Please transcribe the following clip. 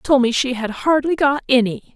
told me she had hardly got any.